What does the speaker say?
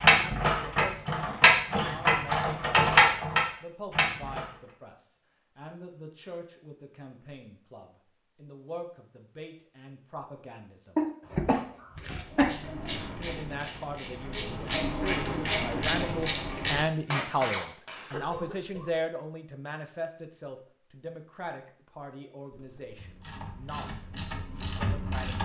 For the first time in modern Western politics, the Pope bribed the press, and the Church with the campaign club, in the work of debate and propagandism. Creating that part of the US which was tyrannical and intolerant. And opposition dared only to manifest itself to Democratic Party organizations, not democratic